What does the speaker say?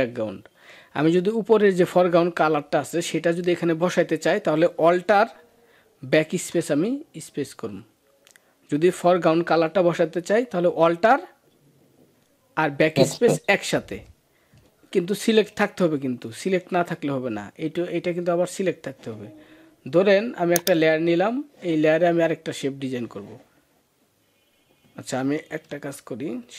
Background. আমি যদি উপরের যে ফরগ্রাউন্ড কালারটা আছে সেটা যদি এখানে বসাইতে চাই তাহলে অল্টার ব্যাক স্পেস আমি স্পেস করব। যদি ফরগ্রাউন্ড কালারটা বসাতে চাই তাহলে অল্টার আর ব্যাক স্পেস একসাথে, কিন্তু সিলেক্ট থাকতে হবে, কিন্তু সিলেক্ট না থাকলে হবে না, এটা কিন্তু আবার সিলেক্ট থাকতে হবে। ধরেন আমি একটা লেয়ার নিলাম, এই লেয়ারে আমি আরেকটা শেপ ডিজাইন করব। আচ্ছা আমি একটা কাজ করি,